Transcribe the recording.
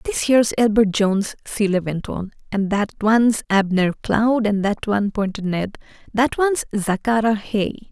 This here's Elbert Jones' Seal event one. And that one's Abner Cloud, and that one Pointed Ned. That one's Zakara Hay.